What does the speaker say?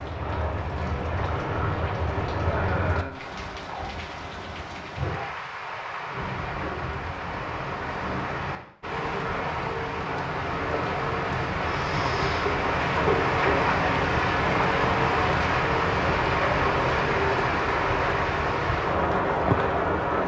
(no speech)